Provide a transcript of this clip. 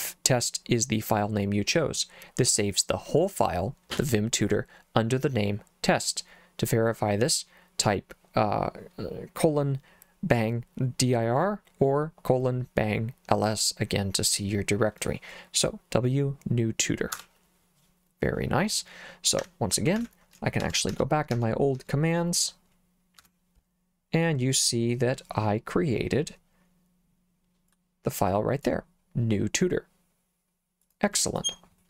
test is the file name you chose. This saves the whole file, the Vim tutor, under the name test. To verify this, type :dir or :bang ls again to see your directory. So w new tutor. Very nice. So once again, I can actually go back in my old commands, and you see that I created the file right there, new tutor. Excellent.